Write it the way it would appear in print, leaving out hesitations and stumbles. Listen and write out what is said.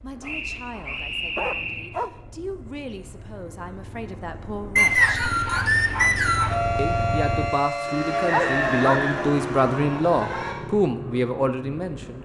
My dear child, I said kindly, do you really suppose I'm afraid of that poor wretch? He had to pass through the country belonging to his brother-in-law, whom we have already mentioned.